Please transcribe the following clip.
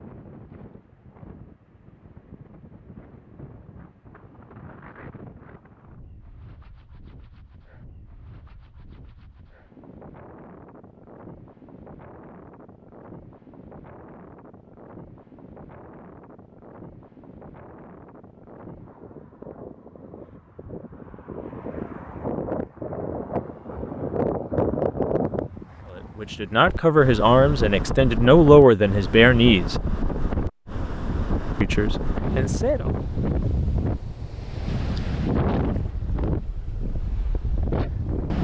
Which did not cover his arms and extended no lower than his bare knees. Creatures and sat on.